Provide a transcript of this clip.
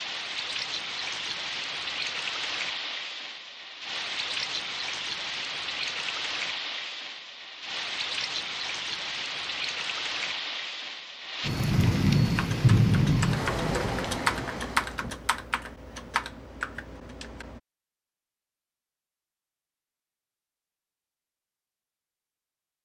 (no speech)